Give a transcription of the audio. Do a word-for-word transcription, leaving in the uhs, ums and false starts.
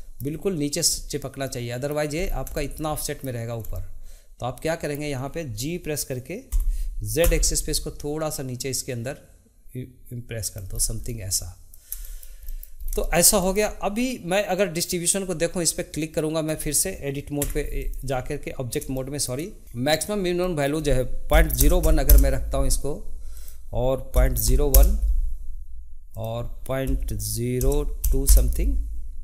बिल्कुल नीचे चिपकना चाहिए, अदरवाइज ये आपका इतना ऑफसेट में रहेगा ऊपर। तो आप क्या करेंगे, यहाँ पे जी प्रेस करके जेड एक्सिस पे इसको थोड़ा सा नीचे इसके अंदर इम्प्रेस कर दो, समथिंग ऐसा। तो ऐसा हो गया। अभी मैं अगर डिस्ट्रीब्यूशन को देखूँ, इस पर क्लिक करूँगा मैं फिर से एडिट मोड पे जा कर के, ऑब्जेक्ट मोड में सॉरी, मैक्सिमम मिनिमम वैल्यू जो है पॉइंट जीरो वन अगर मैं रखता हूँ इसको, और पॉइंट जीरो वन और पॉइंट जीरो टू समथिंग,